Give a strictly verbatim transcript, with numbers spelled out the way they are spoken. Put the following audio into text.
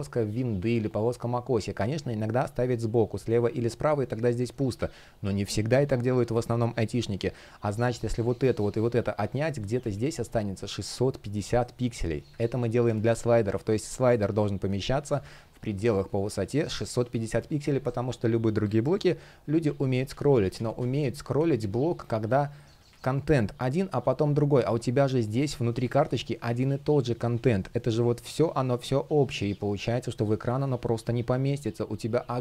Полоска винды или полоска macOS, конечно, иногда ставить сбоку, слева или справа, и тогда здесь пусто. Но не всегда и так делают в основном айтишники. А значит, если вот это вот и вот это отнять, где-то здесь останется шестьсот пятьдесят пикселей. Это мы делаем для слайдеров, то есть слайдер должен помещаться в пределах по высоте шестьсот пятьдесят пикселей, потому что любые другие блоки люди умеют скроллить, но умеют скроллить блок, когда контент один, а потом другой, а у тебя же здесь внутри карточки один и тот же контент. Это же вот все, оно все общее, и получается, что в экран оно просто не поместится. У тебя